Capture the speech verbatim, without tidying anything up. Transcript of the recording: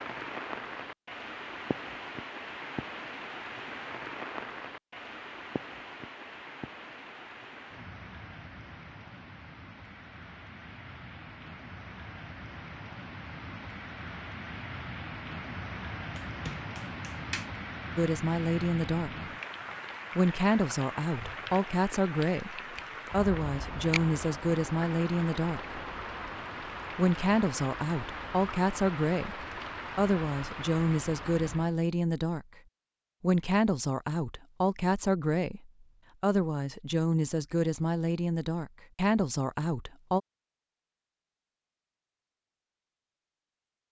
Good as my lady in the dark. When candles are out, all cats are grey. Otherwise, Joan is as good as my lady in the dark. When candles are out, all cats are grey. Otherwise, Joan is as good as my lady in the dark. When candles are out, all cats are grey. Otherwise, Joan is as good as my lady in the dark. Candles are out, all